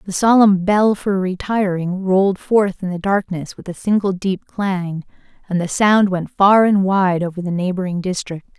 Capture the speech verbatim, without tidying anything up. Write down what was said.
The solemn bell for retiring rolled forth in the darkness with a single deep clang, and the sound went far and wide over the neighboring district.